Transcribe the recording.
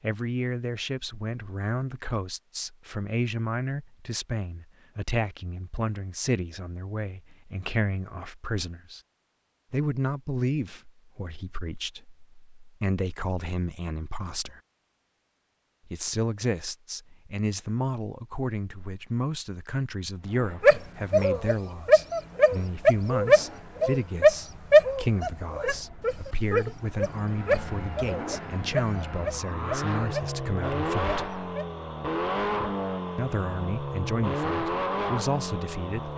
Every year their ships went round the coasts from Asia Minor to Spain, attacking and plundering cities on their way, and carrying off prisoners. They would not believe what he preached, and they called him an impostor. It still exists, and is the model according to which most of the countries of Europe have made their laws. In a few months, Vitiges, king of the Goths, appeared with an army before the gates and challenged Belisarius and Narses to come out and fight. Another army, and joined the fight, was also defeated